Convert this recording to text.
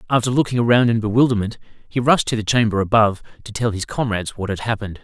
After looking around in bewilderment, he rushed to the chamber above to tell his comrades what had happened.